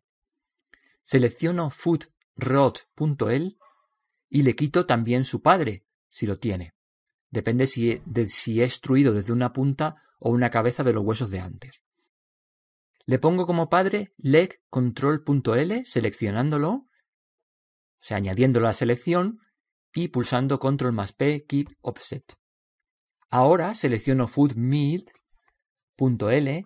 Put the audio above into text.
Selecciono foodrot.el y le quito también su padre, si lo tiene. Depende de si he extruido desde una punta o una cabeza de los huesos de antes. Le pongo como padre legcontrol.l seleccionándolo, o sea, añadiendo la selección y pulsando Ctrl+P, Keep Offset. Ahora selecciono foodmeat.l